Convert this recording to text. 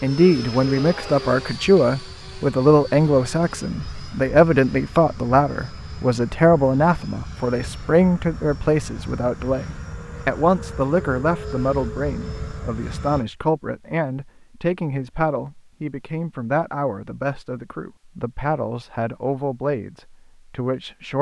Indeed, when we mixed up our Quechua with a little Anglo-Saxon, they evidently thought the latter was a terrible anathema, for they sprang to their places without delay. At once the liquor left the muddled brain of the astonished culprit, and, taking his paddle, he became from that hour the best of the crew. The paddles had oval blades, to which short